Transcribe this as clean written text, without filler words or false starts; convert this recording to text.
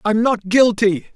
I'm not guilty.